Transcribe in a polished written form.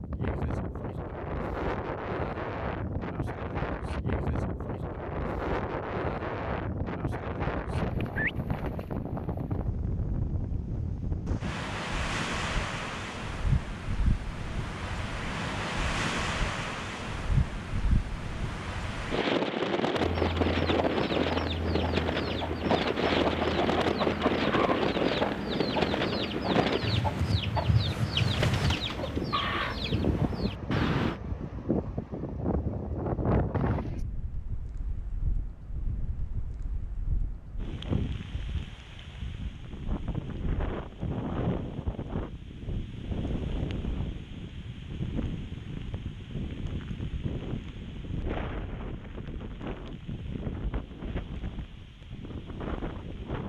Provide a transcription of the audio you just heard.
(no speech)